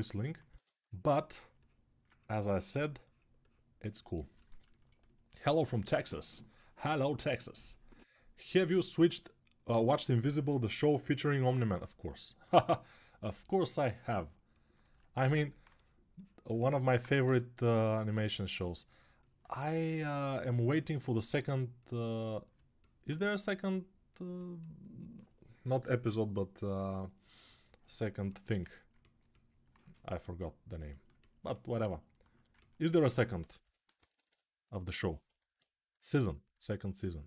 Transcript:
this link. But, as I said, it's cool. Hello from Texas. Hello, Texas. Have you watched Invisible, the show featuring Omni-Man? Of course. Of course I have. I mean, one of my favorite animation shows. I am waiting for the second... is there a second... not episode, but second thing. I forgot the name. But whatever. Is there a second of the show? Second season.